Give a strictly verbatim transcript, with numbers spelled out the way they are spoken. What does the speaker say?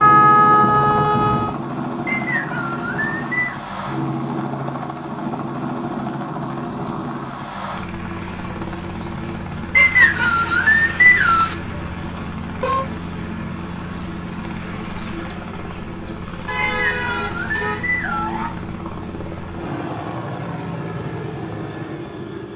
(no speech)